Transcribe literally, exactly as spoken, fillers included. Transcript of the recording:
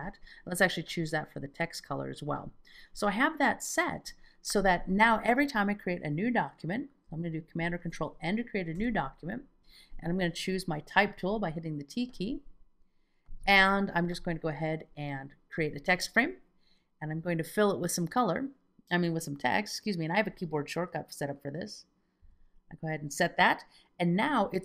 Let's actually choose that for the text color as well. So I have that set so that now every time I create a new document, I'm going to do Command or Control N to create a new document, and I'm going to choose my type tool by hitting the T key, and I'm just going to go ahead and create a text frame, and I'm going to fill it with some color, I mean with some text, excuse me, and I have a keyboard shortcut set up for this. I go ahead and set that, and now it's